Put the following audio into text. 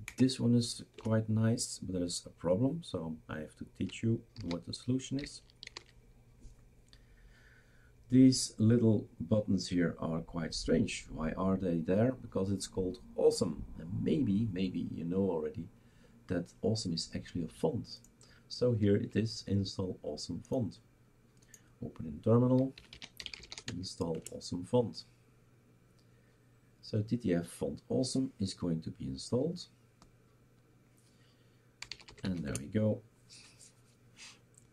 This one is quite nice, but there's a problem, so I have to teach you what the solution is. These little buttons here are quite strange. Why are they there? Because it's called Awesome. And maybe you know already that Awesome is actually a font. So here it is, install Awesome font. Open in terminal, install Awesome font. So TTF font Awesome is going to be installed. And there we go.